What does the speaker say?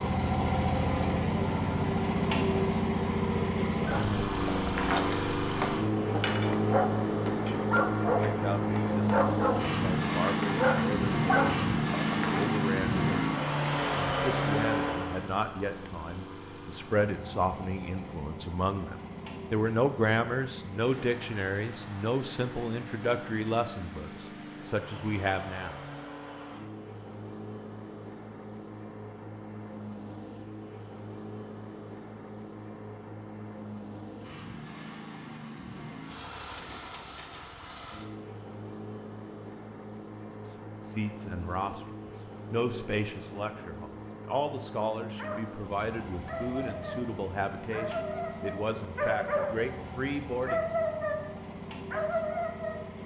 Check out maybe this article about Barbara Salinas overran Turkey. Christianity had not yet time to spread its softening influence among them. There were no grammars, no dictionaries, no simple introductory lesson books, such as we have now. Seats and rostrums, no spacious lecture halls. All the scholars should be provided with food and suitable habitations. It was, in fact, a great free boarding school.